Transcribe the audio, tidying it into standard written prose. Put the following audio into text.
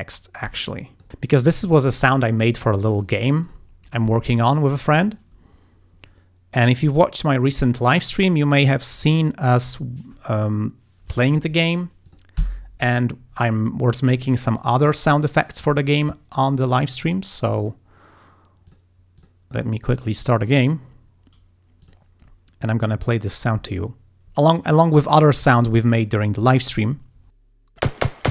next, actually. Because this was a sound I made for a little game I'm working on with a friend. And if you watched my recent live stream, you may have seen us playing the game. And I was making some other sound effects for the game on the live stream. So let me quickly start a game. And I'm gonna play this sound to you, along with other sounds we've made during the live stream.